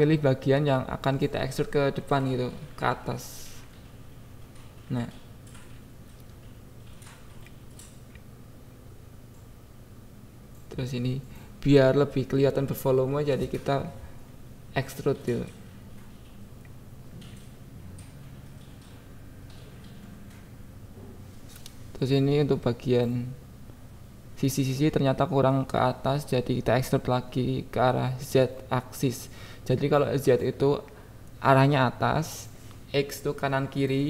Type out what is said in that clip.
pilih bagian yang akan kita extrude ke depan gitu, ke atas. Nah, terus ini biar lebih kelihatan bervolume, jadi kita extrude gitu. Terus ini untuk bagian sisi-sisi ternyata kurang ke atas, jadi kita extrude lagi ke arah Z aksis. Jadi kalau Z itu arahnya atas, X itu kanan kiri,